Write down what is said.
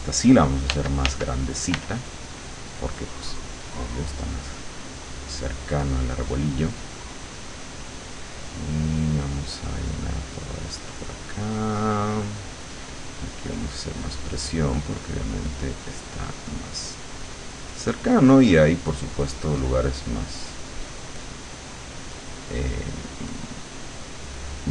Esta sí la vamos a hacer más grandecita, porque pues obvio está más cercano al arbolillo. Y vamos a llenar todo esto por acá. Aquí vamos a hacer más presión porque obviamente está más cercano, y hay por supuesto lugares más